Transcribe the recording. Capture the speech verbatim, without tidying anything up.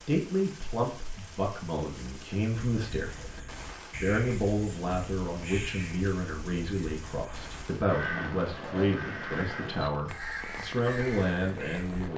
Stately, plump Buck Mulligan came from the stairhead, bearing a bowl of lather on which a mirror and a razor lay crossed. About and he blessed gravely thrice the tower, the surrounding land, and the